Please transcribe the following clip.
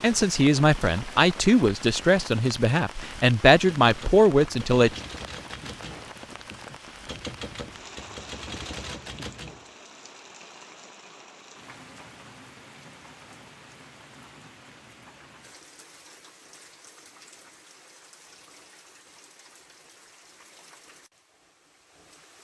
And since he is my friend, I too was distressed on his behalf, and badgered my poor wits until it...